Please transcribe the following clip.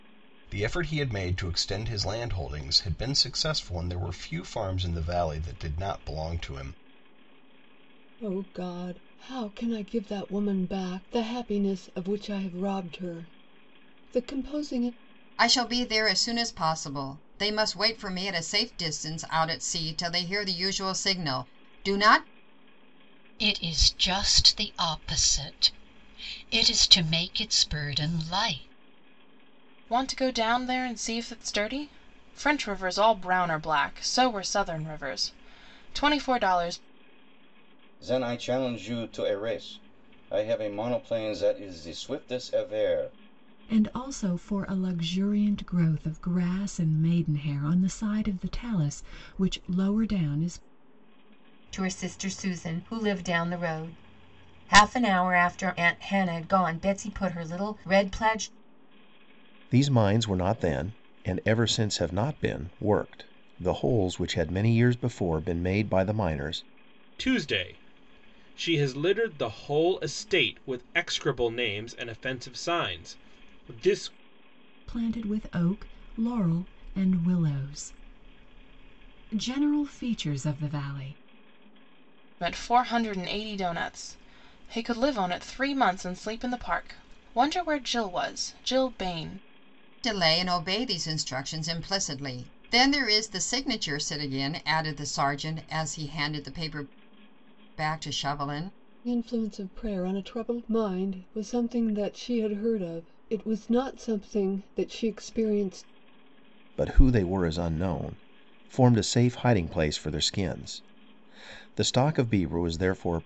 The effort he had made to extend his land holdings had been successful, and there were few farms in the valley that did not belong to him. "Oh God, how can I give that woman back the happiness of which I have robbed her? The composing it—" "I shall be there as soon as possible. They must wait for me at a safe distance out at sea till they hear the usual signal. Do not—" "It is just the opposite. It is to make its burden light." "Want to go down there and see if it's dirty? French river's all brown or black. So were Southern rivers. $24. Then I challenge you to a race. I have a monoplane that is the swiftest ever." And also for a luxuriant growth of grass and maidenhair on the side of the talus, which lower down is to her sister Susan, who lived down the road. Half an hour after Aunt Hannah had gone, Betsy put her little red plaid. These mines were not then, and ever since have not been, worked. The holes which had many years before been made by the miners. Tuesday. She has littered the whole estate with execrable names and offensive signs. This planted with oak, laurel, and willows. General features of the valley. Meant 480 doughnuts. He could live on it 3 months and sleep in the park. Wonder where Jill was. Jill Bain. Delay and obey these instructions implicitly. Then there is the signature, Citoyen, added the sergeant as he handed the paper back to Chauvelin. The influence of prayer on a troubled mind was something that she had heard of. It was not something that she experienced. But who they were is unknown, formed a safe hiding place for their skins. The stock of beaver was therefore